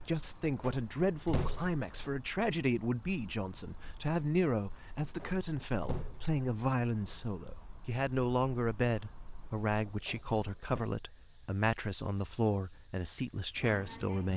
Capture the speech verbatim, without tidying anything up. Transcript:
Just think what a dreadful climax for a tragedy it would be, Johnson, to have Nero, as the curtain fell, playing a violin solo. He had no longer a bed, a rag which she called her coverlet, a mattress on the floor, and a seatless chair still remained.